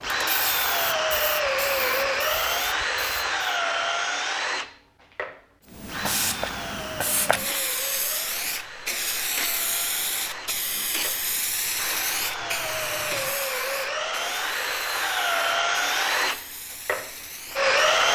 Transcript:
(no speech)